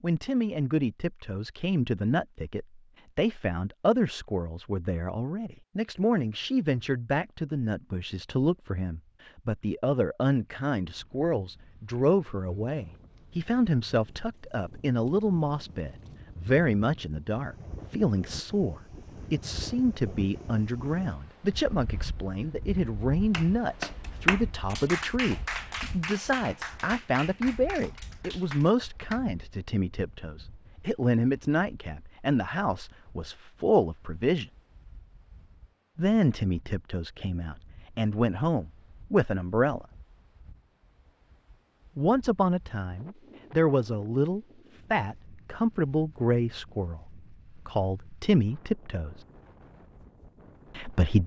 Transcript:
When Timmy and Goody Tiptoes came to the nut thicket, they found other squirrels were there already. Next morning she ventured back to the nut bushes to look for him, but the other unkind squirrels drove her away. He found himself tucked up in a little moss bed, very much in the dark, feeling sore. It seemed to be underground. The Chipmunk explained that it had rained nuts through the top of the tree. Besides, I found a few buried. It was most kind to Timmy Tiptoes. It lent him its nightcap, and the house was full of provision. Then Timmy Tiptoes came out and went home with an umbrella. Once upon a time, there was a little, fat, comfortable gray squirrel called Timmy Tiptoes. But he